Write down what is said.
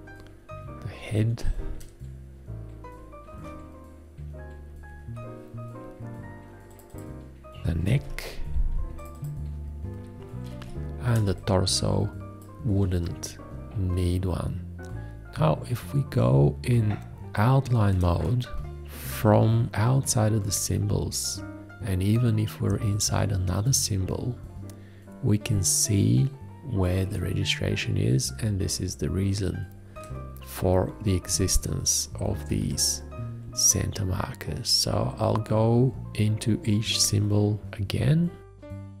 the head. The neck. And the torso wouldn't need one. Now if we go in outline mode from outside of the symbols, and even if we're inside another symbol, we can see where the registration is, and this is the reason for the existence of these center markers. So I'll go into each symbol again,